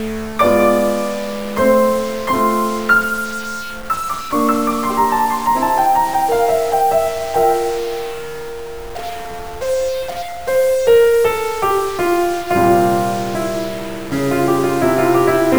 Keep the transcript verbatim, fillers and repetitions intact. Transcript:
(no speech)